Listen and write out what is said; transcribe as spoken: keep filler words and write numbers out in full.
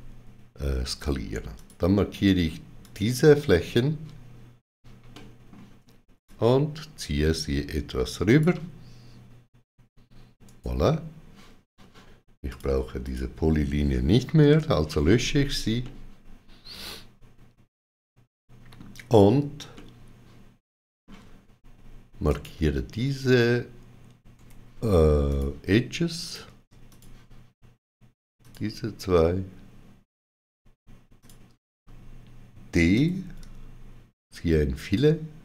äh, skalieren. Dann markiere ich diese Flächen und ziehe sie etwas rüber. Voilà. Ich brauche diese Polylinie nicht mehr, also lösche ich sie. Und markiere diese äh, Edges, diese zwei, D, ziehe ein Filet